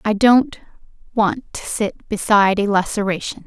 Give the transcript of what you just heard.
I don't want to sit beside a laceration.